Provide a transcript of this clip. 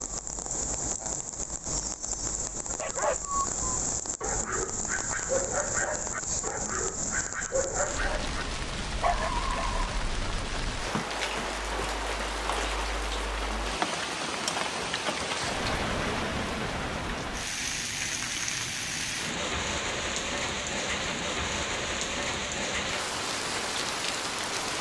(no speech)